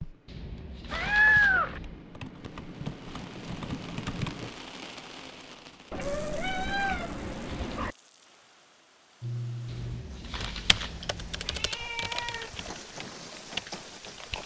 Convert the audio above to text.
(no speech)